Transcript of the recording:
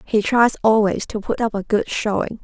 He tries always to put up a good showing.